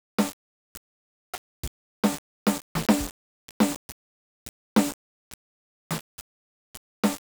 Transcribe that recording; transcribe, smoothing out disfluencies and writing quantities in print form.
(no speech)